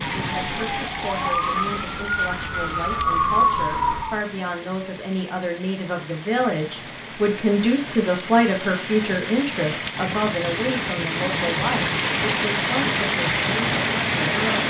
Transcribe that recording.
which had purchased for her the means of intellectual light and culture far beyond those of any other native of the village, would conduce to the flight of her future interests above and away from the local life, which was constantly